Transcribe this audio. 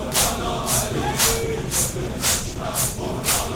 (no speech)